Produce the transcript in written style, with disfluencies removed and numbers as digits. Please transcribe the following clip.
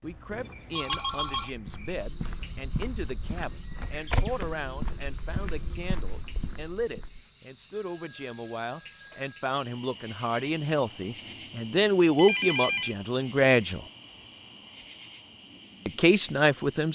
We crept in under Jim's bed and into the cabin and fought around and found a candle and lit it and stood over Jim a while and found him looking hearty and healthy, and then we woke him up gentle and gradual. He had a case knife with him,